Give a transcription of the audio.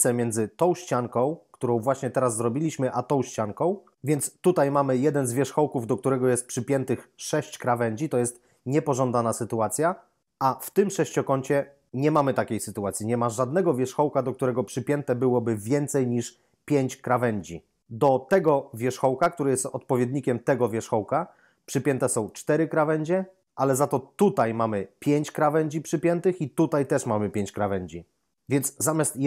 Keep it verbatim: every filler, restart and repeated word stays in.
między tą ścianką, którą właśnie teraz zrobiliśmy, a tą ścianką. Więc tutaj mamy jeden z wierzchołków, do którego jest przypiętych sześć krawędzi. To jest niepożądana sytuacja. A w tym sześciokącie nie mamy takiej sytuacji. Nie ma żadnego wierzchołka, do którego przypięte byłoby więcej niż pięć krawędzi. Do tego wierzchołka, który jest odpowiednikiem tego wierzchołka, przypięte są cztery krawędzie, ale za to tutaj mamy pięć krawędzi przypiętych i tutaj też mamy pięć krawędzi. Więc zamiast